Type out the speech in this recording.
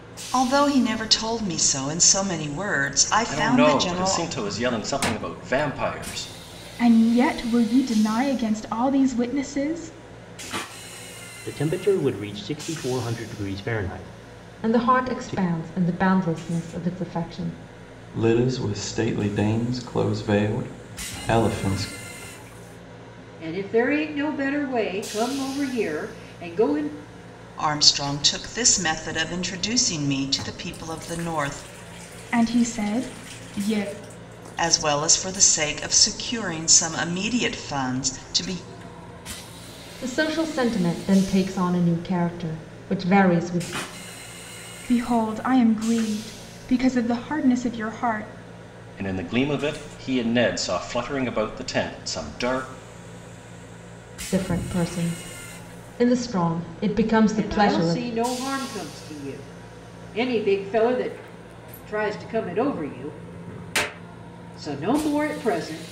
Although he never told me so in so many words, I found that General... Jacinto is yelling something about vampires. And yet will you deny against all these witnesses? The temperature would reach 6,400 degrees Fahrenheit. And the heart expands in the boundlessness of its affection. Lilies with stately dames close veiled, elephants. And if there ain't no better way, come over here and go in. Armstrong took this method of introducing me to the people of the North. And he said, yes. As well as for the sake of securing some immediate funds to be... The social sentiment then takes on a new character, which varies with... Behold, I am grieved, because of the hardness of your heart. And in the gleam of it, he and Ned saw fluttering about the tent some dark... different persons. In the strong, it becomes the pleasure of... I don't see no harm comes to you. Any big fella that tries to come it over you. So no more at present.